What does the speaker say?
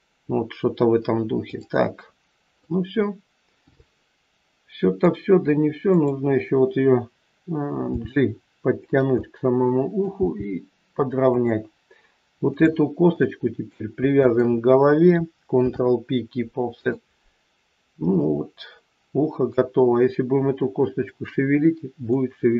Вот что-то в этом духе. Так, ну все. Все-то все, да не все. Нужно еще вот ее G подтянуть к самому уху и подровнять. Вот эту косточку теперь привязываем к голове. Ctrl-P, Keep Offset. Ну вот, ухо готово. Если будем эту косточку шевелить, будет шевелить.